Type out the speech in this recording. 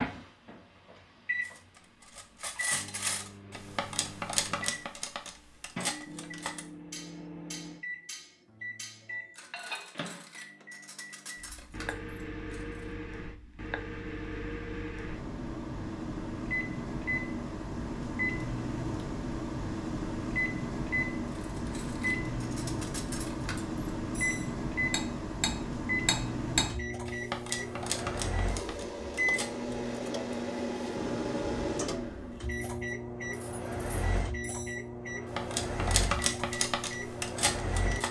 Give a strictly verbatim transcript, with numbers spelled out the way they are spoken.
(no speech)